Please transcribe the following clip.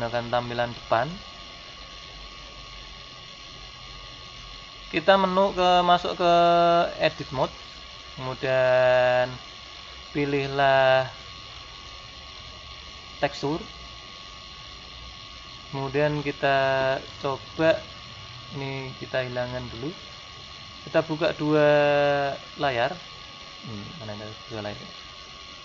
Gunakan tampilan depan. Kita masuk ke edit mode, kemudian pilihlah tekstur, kemudian kita coba ini, kita hilangkan dulu, kita buka dua layar. Mana ada dua layar?